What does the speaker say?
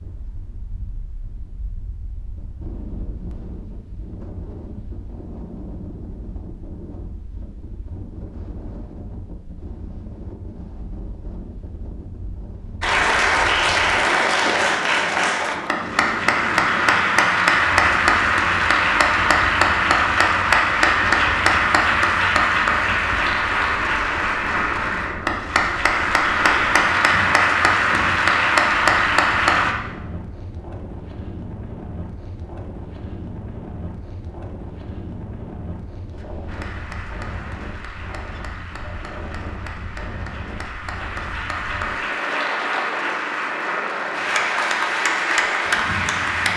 (no speech)